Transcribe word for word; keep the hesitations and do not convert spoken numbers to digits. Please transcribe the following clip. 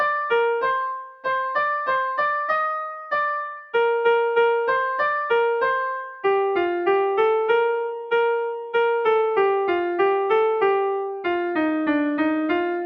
(no speech)